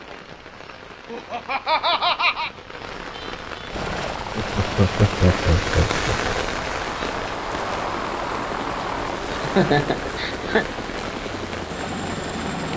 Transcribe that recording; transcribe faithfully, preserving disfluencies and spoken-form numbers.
(no speech)